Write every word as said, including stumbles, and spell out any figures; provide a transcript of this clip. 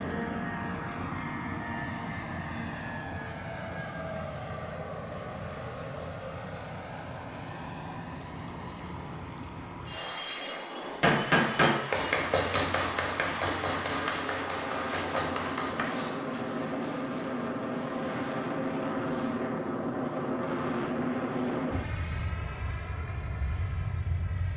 (no speech)